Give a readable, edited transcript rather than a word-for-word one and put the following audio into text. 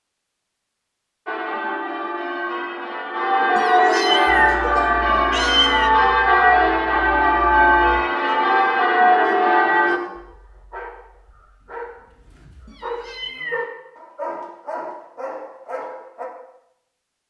(no speech)